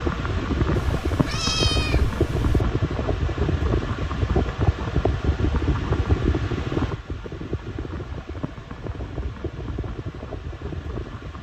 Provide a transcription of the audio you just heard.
(no speech)